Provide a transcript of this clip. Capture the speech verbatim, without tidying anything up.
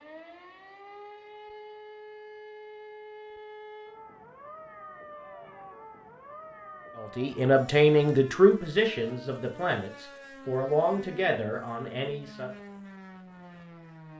In obtaining the true positions of the planets for along together on any such